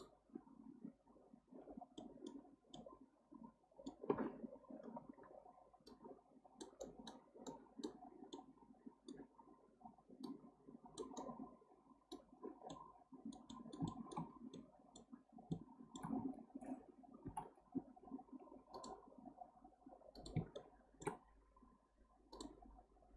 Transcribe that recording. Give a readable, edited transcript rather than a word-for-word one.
(no speech)